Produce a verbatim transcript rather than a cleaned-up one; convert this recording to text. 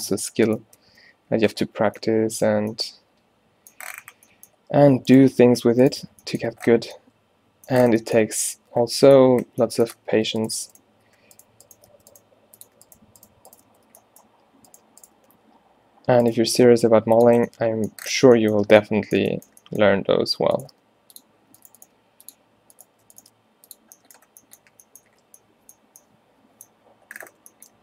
it's a skill that you have to practice and and do things with it to get good, and it takes also lots of patience. And if you're serious about modeling, I'm sure you will definitely learn those well.